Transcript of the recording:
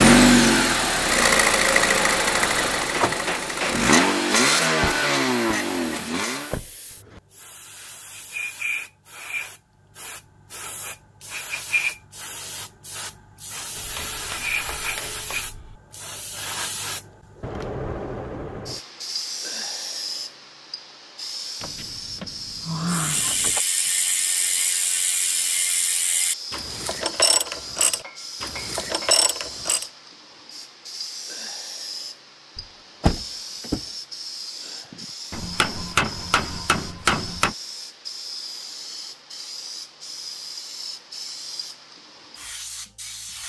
(no speech)